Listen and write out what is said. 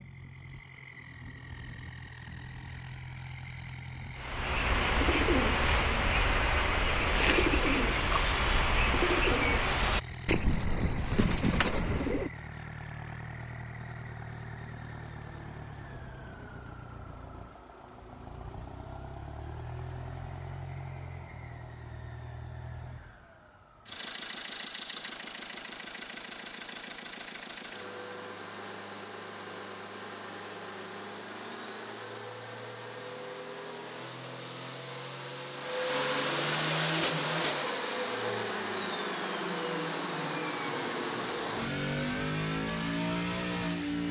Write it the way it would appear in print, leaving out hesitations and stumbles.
(no speech)